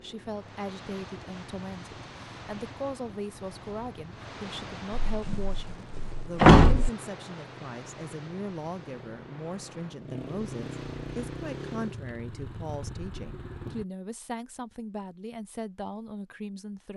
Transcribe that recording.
She felt agitated and tormented, and the cause of this was Kuragin, whom she could not help watching. The Roman conception of Christ as a mere lawgiver, more stringent than Moses, is quite contrary to Paul's teaching. Cleonovus sank something badly and sat down on a crimson throne.